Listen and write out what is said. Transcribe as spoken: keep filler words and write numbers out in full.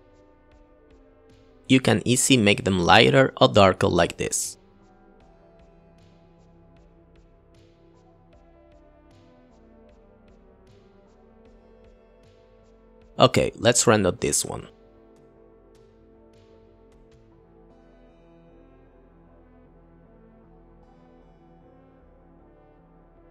You can easily make them lighter or darker like this. Okay, let's render this one.